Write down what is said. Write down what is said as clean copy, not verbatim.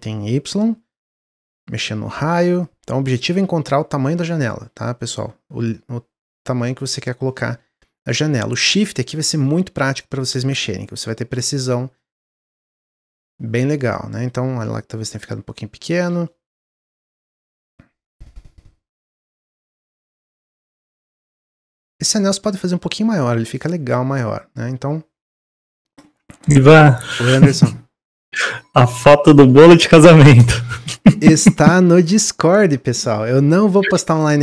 tem Y, mexendo no raio. Então o objetivo é encontrar o tamanho da janela, tá, pessoal? O tamanho que você quer colocar a janela. O Shift aqui vai ser muito prático para vocês mexerem, que você vai ter precisão bem legal, né? Então, olha lá que talvez tenha ficado um pouquinho pequeno. Esse anel você pode fazer um pouquinho maior, ele fica legal maior, né? Então... Ivan, oi, Anderson. A foto do bolo de casamento está no Discord, pessoal. Eu não vou postar online